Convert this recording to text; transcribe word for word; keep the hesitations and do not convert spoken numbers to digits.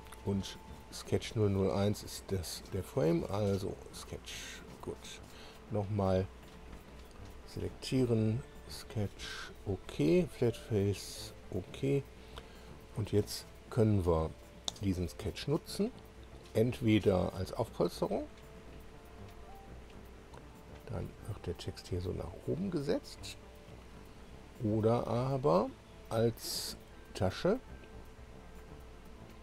Und Sketch null null eins ist das, der Frame, also Sketch, gut. Nochmal selektieren, Sketch, okay, Flatface, okay. Und jetzt können wir diesen Sketch nutzen, entweder als Aufpolsterung, dann wird der Text hier so nach oben gesetzt, oder aber als Tasche.